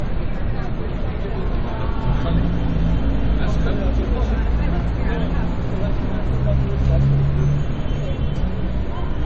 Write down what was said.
(no speech)